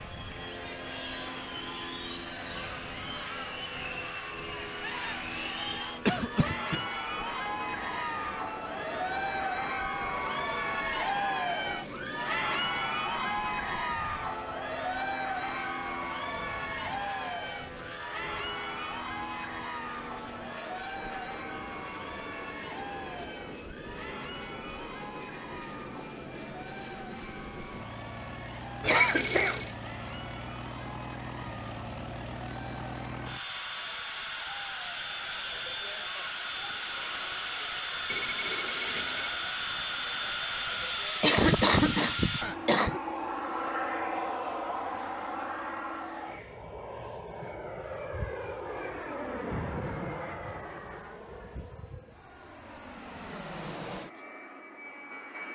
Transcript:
(no speech)